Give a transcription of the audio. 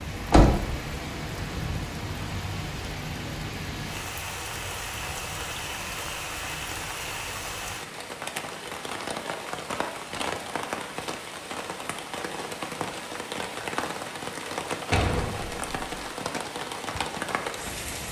(no speech)